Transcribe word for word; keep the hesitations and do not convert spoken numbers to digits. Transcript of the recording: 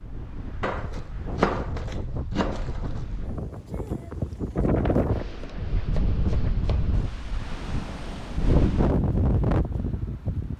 (no speech)